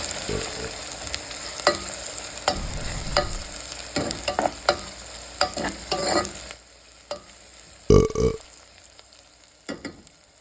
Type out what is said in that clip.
(no speech)